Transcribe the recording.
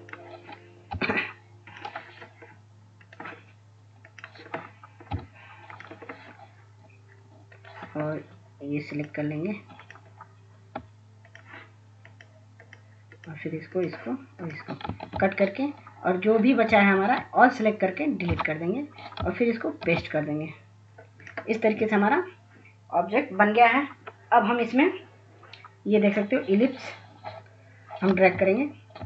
और ये सिलेक्ट कर लेंगे और फिर इसको और इसको कट करके और जो भी बचा है हमारा ऑल सेलेक्ट करके डिलीट कर देंगे और फिर इसको पेस्ट कर देंगे। इस तरीके से हमारा ऑब्जेक्ट बन गया है। अब हम इसमें ये देख सकते हो इलिप्स हम ड्रैग करेंगे